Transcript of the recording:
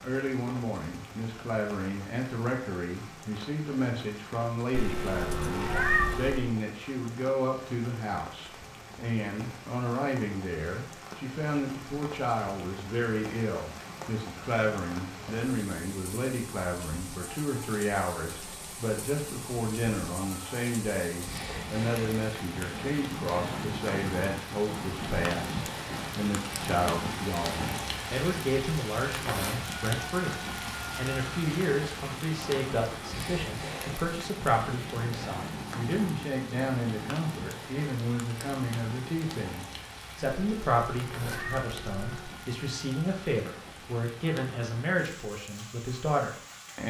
Early one morning, Miss Clavering at the rectory received a message from Lady Clavering begging that she would go up to the house. And on arriving there, she found that the poor child was very ill. Mrs. Clavering then remained with Lady Clavering for 2 or 3 hours, but just before dinner on the same day, another messenger came across to say that hope was past and the child was gone. Edward gave him a large farm rent-free, and in a few years, Humphrey saved up sufficient to purchase a property for himself. He didn't shake down into comfort, even with the coming of the tea-thing. Accepting the property from Mr. Heatherstone is receiving a favor, were it given as a marriage portion with his daughter.